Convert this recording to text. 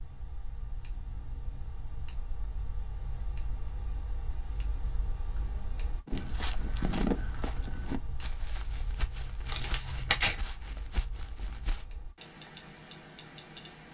(no speech)